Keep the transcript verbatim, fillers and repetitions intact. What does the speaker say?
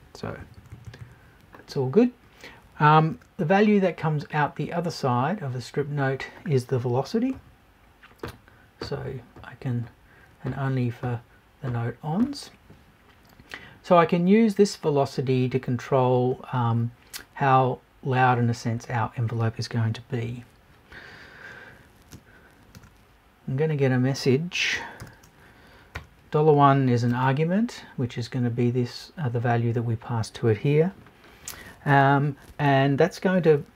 So that's all good. Um, the value that comes out the other side of a strip note is the velocity. So I can, and only for the note ons. So I can use this velocity to control um, how loud, in a sense, our envelope is going to be. I'm going to get a message. dollar one is an argument, which is going to be this uh, the value that we pass to it here, um, and that's going to